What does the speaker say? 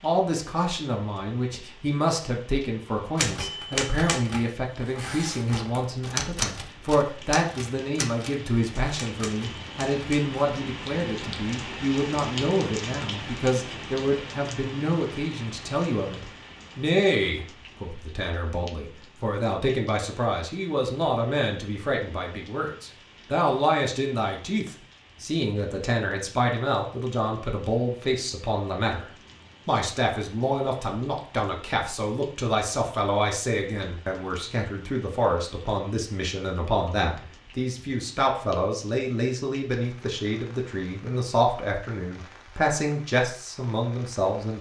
all this caution of mine, which he must have taken for coyness, had apparently the effect of increasing his wanton appetite. For that is the name I give to his passion for me. Had it been what he declared it to be, you would not know of it now, because there would have been no occasion to tell you of it. Nay, quoth the tanner boldly, for thou taken by surprise, he was not a man to be frightened by big words. Thou liest in thy teeth. Seeing that the tanner had spied him out, Little John put a bold face upon the matter. My staff is more enough to knock down a calf, so look to thyself, fellow, I say again. And were scattered through the forest upon this mission and upon that. These few stout fellows lay lazily beneath the shade of the tree in the soft afternoon, passing jests among themselves and